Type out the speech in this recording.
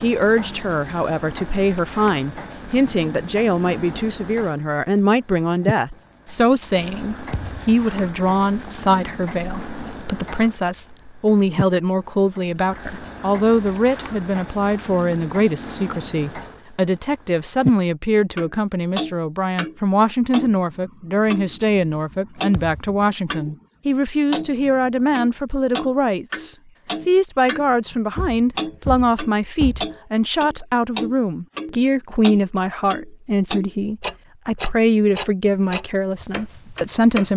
He urged her, however, to pay her fine, hinting that jail might be too severe on her and might bring on death. So saying, he would have drawn aside her veil, but the princess only held it more closely about her. Although the writ had been applied for in the greatest secrecy, a detective suddenly appeared to accompany Mr. O'Brien from Washington to Norfolk during his stay in Norfolk and back to Washington. He refused to hear our demand for political rights. Seized by guards from behind, flung off my feet, and shot out of the room. "Dear Queen of my heart," answered he, "I pray you to forgive my carelessness." That sentence